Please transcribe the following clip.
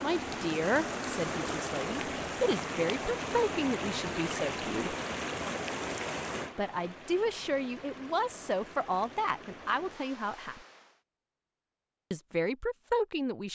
"My dear," said Beauty's lady, "it is very provoking that you should be so beautiful." "But I do assure you it was so for all that, and I will tell you how it happened." "It is very provoking that we